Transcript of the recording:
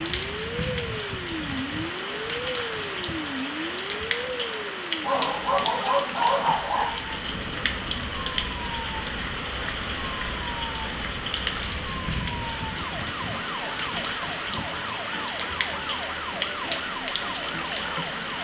(no speech)